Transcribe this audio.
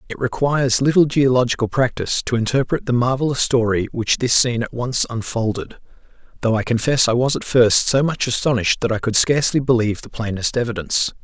It requires little geological practice to interpret the marvellous story which this scene at once unfolded, though I confess I was at first so much astonished that I could scarcely believe the plainest evidence.